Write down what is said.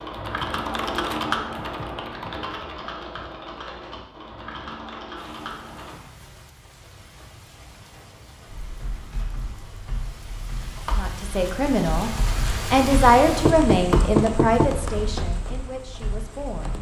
Say criminal, and desired to remain in the private station in which she was born.